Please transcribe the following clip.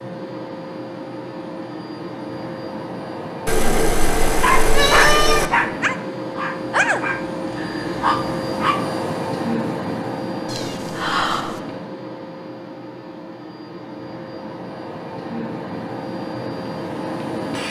(no speech)